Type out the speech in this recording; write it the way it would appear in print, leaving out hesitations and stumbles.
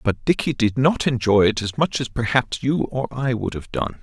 but Dickie did not enjoy it as much as perhaps you or I would have done.